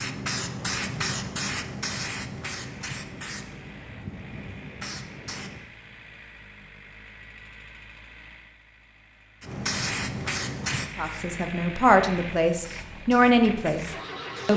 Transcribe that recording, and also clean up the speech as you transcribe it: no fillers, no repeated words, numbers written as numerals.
Foxes have no part in the place, nor in any place.